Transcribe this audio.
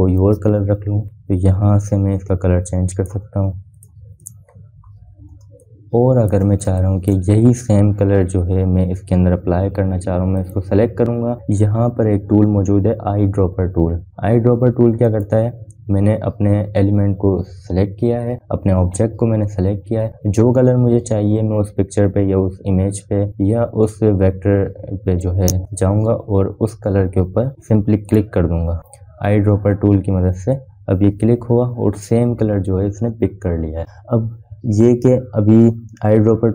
कोई और कलर रख लूँ तो यहाँ से मैं इसका कलर चेंज कर सकता हूँ। और अगर मैं चाह रहा हूँ कि यही सेम कलर जो है मैं इसके अंदर अप्लाई करना चाह रहा हूँ, मैं इसको सेलेक्ट करूँगा। यहाँ पर एक टूल मौजूद है, eye dropper tool. Eye dropper tool क्या करता है, मैंने अपने एलिमेंट को सेलेक्ट किया है, अपने ऑब्जेक्ट को मैंने सेलेक्ट किया है, जो कलर मुझे चाहिए मैं उस पिक्चर पे या उस इमेज पे या उस वेक्टर पे जो है जाऊँगा और उस कलर के ऊपर सिंपली क्लिक कर दूँगा आई ड्रॉपर टूल की मदद से। अब ये क्लिक हुआ और सेम कलर जो है इसने पिक कर लिया है। अब ये कि अभी आई ड्रॉपर